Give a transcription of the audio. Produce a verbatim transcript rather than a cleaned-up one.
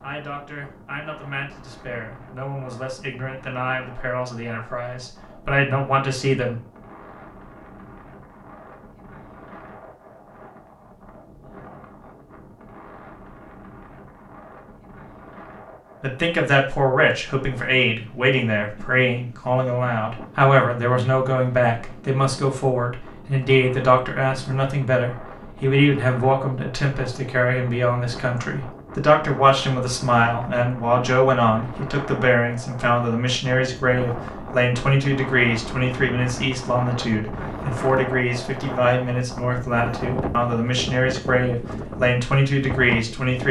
I, Doctor, I am not the man to despair. No one was less ignorant than I of the perils of the Enterprise, but I did not want to see them. But think of that poor wretch, hoping for aid, waiting there, praying, calling aloud. However, there was no going back. They must go forward, and indeed the Doctor asked for nothing better. He would even have welcomed a tempest to carry him beyond this country. The Doctor watched him with a smile, and, while Joe went on, he took the bearings and found that the missionary's grave lay in twenty-two degrees, twenty-three minutes east longitude, and four degrees, fifty-five minutes north latitude. Found that the missionary's grave lay in twenty-two degrees, twenty-three